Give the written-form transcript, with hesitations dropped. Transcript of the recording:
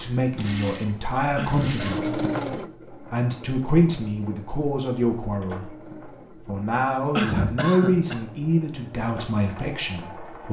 to make me your entire confidant, and to acquaint me with the cause of your quarrel. For now you have no reason either to doubt my affection